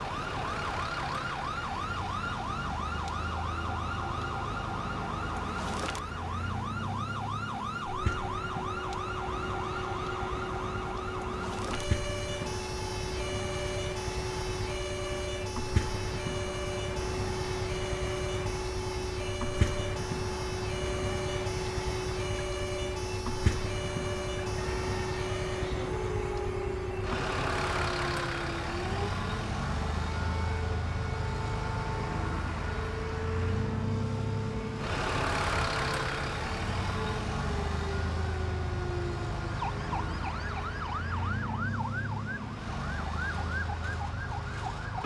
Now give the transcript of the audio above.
(no speech)